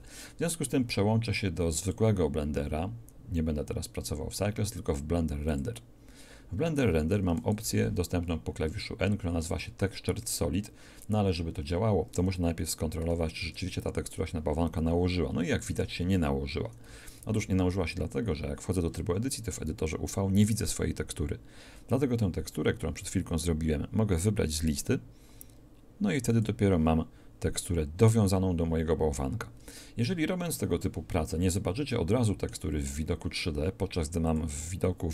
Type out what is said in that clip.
W związku z tym przełączę się do zwykłego Blendera. Nie będę teraz pracował w Cycles, tylko w Blender Render. W Blender Render mam opcję dostępną po klawiszu N, która nazywa się Textured Solid, no ale żeby to działało, to muszę najpierw skontrolować, czy rzeczywiście ta tekstura się na bałwanka nałożyła. No i jak widać się nie nałożyła. Otóż nie nałożyła się dlatego, że jak wchodzę do trybu edycji, to w edytorze UV nie widzę swojej tekstury. Dlatego tę teksturę, którą przed chwilką zrobiłem, mogę wybrać z listy, no i wtedy dopiero mam teksturę dowiązaną do mojego bałwanka. Jeżeli robiąc tego typu pracę nie zobaczycie od razu tekstury w widoku 3D, podczas gdy mam w widoku